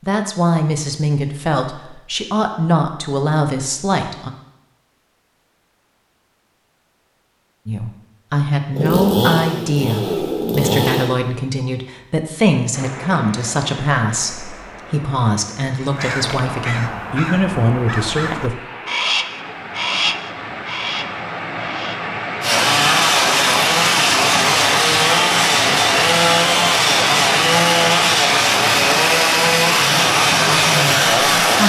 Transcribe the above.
That's why Mrs. Mingott felt she ought not to allow this slight on you. I had no idea, Mr. Van der Luyden continued, that things had come to such a pass. He paused and looked at his wife again. Even if one were to search the...